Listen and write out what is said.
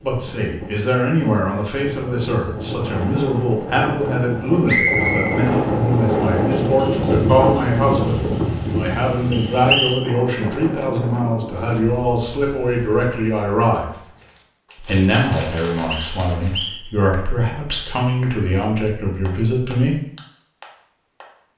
But say, is there anywhere on the face of this earth such a miserable, addle-headed lunatic as that man whom it's my misfortune to call my husband, by having me dragged over the ocean 3,000 miles to have you all slip away directly I arrive?" "And now," I remarked, smiling, "you are perhaps coming to the object of your visit to me?"